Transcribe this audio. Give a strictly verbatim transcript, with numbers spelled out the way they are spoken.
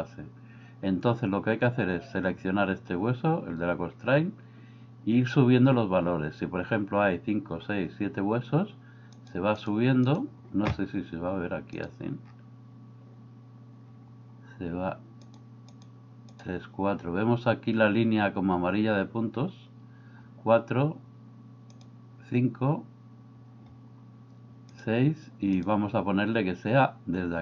base. Entonces lo que hay que hacer es seleccionar este hueso, el de la constraint, e ir subiendo los valores. Si por ejemplo hay cinco, seis, siete huesos, se va subiendo, no sé si se va a ver aquí así, se va tres, cuatro, vemos aquí la línea como amarilla de puntos, cuatro, cinco, seis, y vamos a ponerle que sea desde aquí.